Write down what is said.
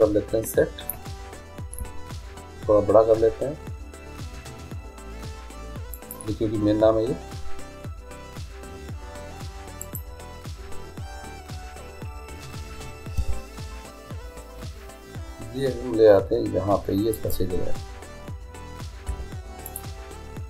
कर लेते हैं सेट, थोड़ा बड़ा कर लेते हैं क्योंकि मेन नाम है ये। हम ले आते हैं यहाँ पे, ये इसका सही जगह है।